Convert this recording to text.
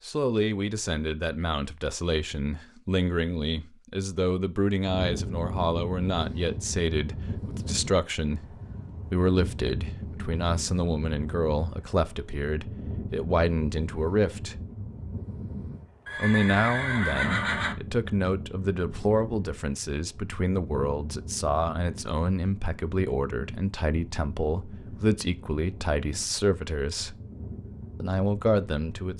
Slowly we descended that mount of desolation, lingeringly, as though the brooding eyes of Norhala were not yet sated with destruction. We were lifted. Between us and the woman and girl, a cleft appeared. It widened into a rift. Only now and then, it took note of the deplorable differences between the worlds it saw and its own impeccably ordered and tidy temple with its equally tidy servitors. And I will guard them to its